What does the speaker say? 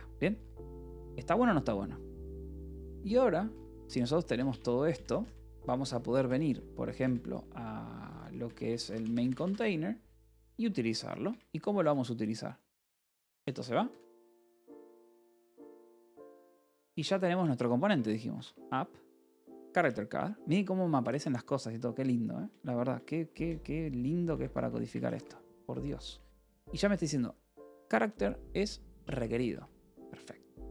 ¿Bien? ¿Está bueno o no está bueno? Y ahora, si nosotros tenemos todo esto, vamos a poder venir, por ejemplo, a lo que es el main container y utilizarlo. ¿Y cómo lo vamos a utilizar? Esto se va. Y ya tenemos nuestro componente, dijimos. App, character card. Miren cómo me aparecen las cosas y todo. Qué lindo, ¿eh? La verdad, qué lindo que es para codificar esto. Por Dios. Y ya me está diciendo, character es requerido. Perfecto.